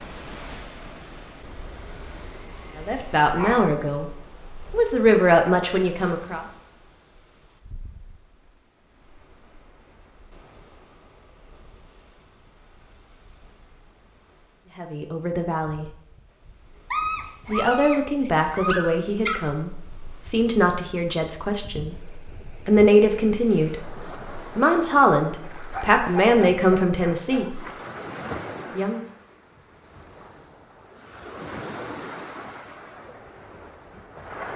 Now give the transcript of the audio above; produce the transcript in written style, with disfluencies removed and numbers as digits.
I left about an hour ago. Was the river up much when you come across? Heavy over the valley. The other, looking back over the way he had come, seemed not to hear Jed's question, and the native continued. Mine's Holland. Pap and Mam, they come from Tennessee. Young.